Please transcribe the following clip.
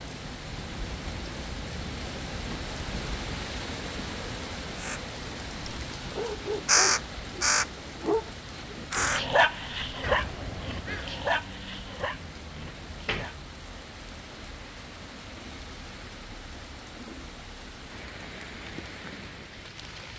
(no speech)